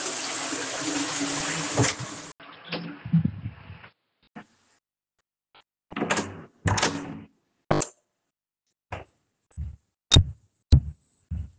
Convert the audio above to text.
(no speech)